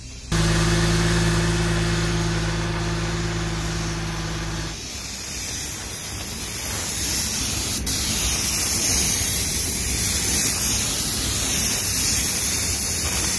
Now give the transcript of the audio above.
(no speech)